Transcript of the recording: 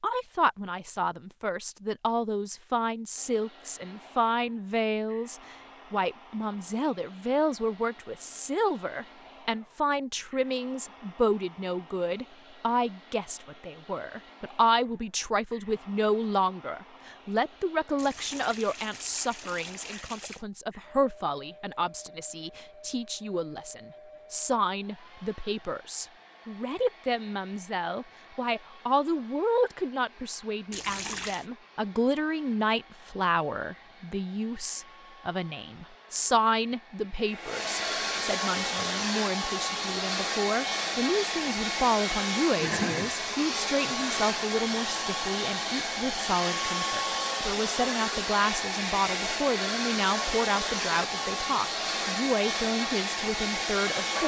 I thought when I saw them first that all those fine silks and fine veils—why, Momzell, their veils were worked with silver, and fine trimmings boded no good. I guessed what they were, but I will be trifled with no longer. Let the recollection of your aunt's sufferings in consequence of her folly and obstinacy teach you a lesson. Sign the papers." "Read them, Momzell. Why, all the world could not persuade me out of them." "A glittering night flower, the use of a name." "Sign the papers," said Montoni, more impatiently than before. When these things would fall upon Drouet's ears, he would straighten himself a little more stiffly and eat with solid comfort. Jasper was setting out the glasses and bottle before them, and they now poured out the draught as they talked, Drouet filling his to within a third of